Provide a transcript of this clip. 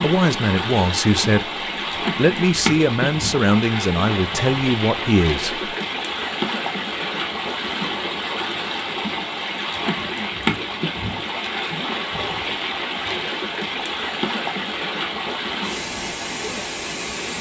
A wise man it was who said, "Let me see a man's surroundings and I will tell you what he is."